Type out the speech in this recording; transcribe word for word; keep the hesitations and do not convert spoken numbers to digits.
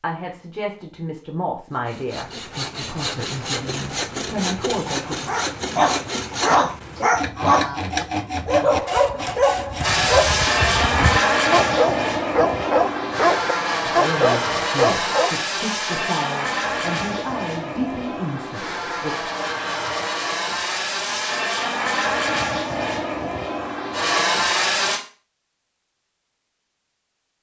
"I have suggested to Mister Moss, my dear," Mister Potter intervened, turning towards kissed the saddle, and his eyes deepened innocent with